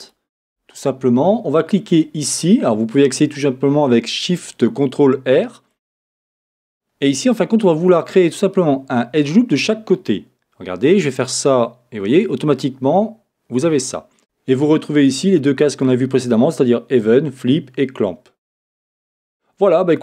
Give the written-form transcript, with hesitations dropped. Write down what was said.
tout simplement. On va cliquer ici. Alors vous pouvez accéder tout simplement avec Shift Ctrl R. Et ici, en fin de compte, on va vouloir créer tout simplement un edge loop de chaque côté. Regardez, je vais faire ça, et vous voyez, automatiquement, vous avez ça. Et vous retrouvez ici les deux cases qu'on a vues précédemment, c'est-à-dire Even, Flip et Clamp. Voilà,